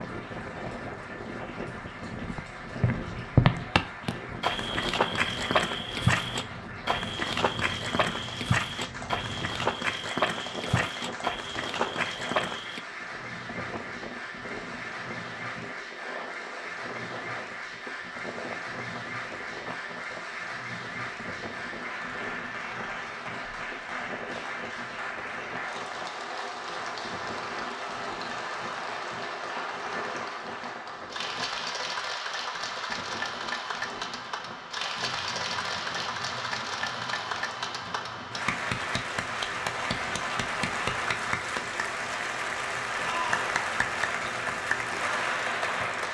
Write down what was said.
(no speech)